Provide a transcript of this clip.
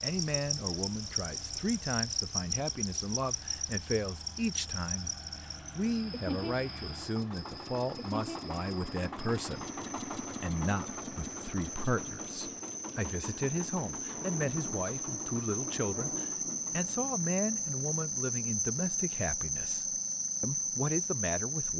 Any man or woman tries 3 times to find happiness in love and fails each time, we have a right to assume that the fault must lie with that person, and not with the 3 partners. I visited his home and met his wife and 2 little children, and saw a man and a woman living in domestic happiness. What is the matter with